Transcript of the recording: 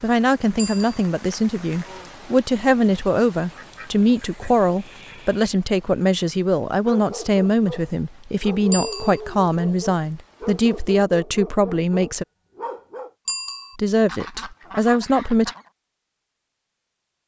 But I now can think of nothing but this interview. Would to heaven it were over! To meet to quarrel! But let him take what measures he will, I will not stay a moment with him, if he be not quite calm and resigned. The dupe the other too probably makes deserved it, as I was not permitted